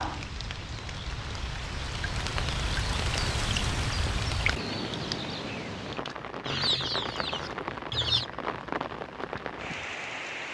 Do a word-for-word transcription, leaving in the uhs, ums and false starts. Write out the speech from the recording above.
(no speech)